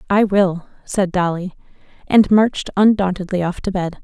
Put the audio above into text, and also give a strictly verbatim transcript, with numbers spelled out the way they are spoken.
"I will," said Dolly, and marched undauntedly off to bed.